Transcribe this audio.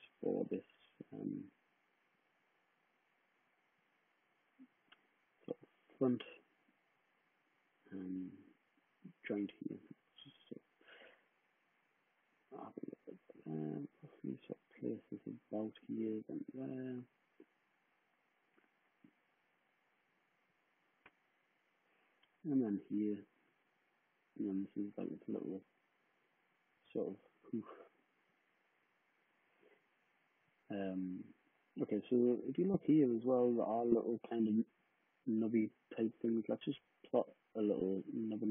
for this sort of front joint here. I think possibly sort of place this about here and there. And then here, and then this is like this little sort of hoof. Okay, so if you look here as well, our little kind of nubby type things, let's just plot a little nub